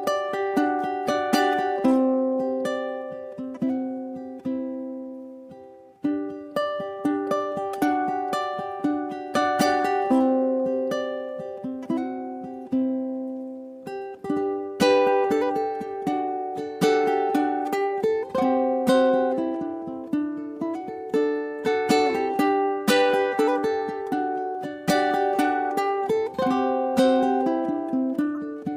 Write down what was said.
(no speech)